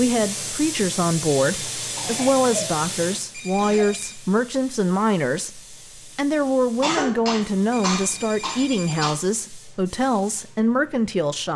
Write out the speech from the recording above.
We had preachers on board, as well as doctors, lawyers, merchants, and miners, and there were women going to Nome to start eating houses, hotels, and mercantile shops.